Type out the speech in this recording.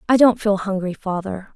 I don't feel hungry, Father.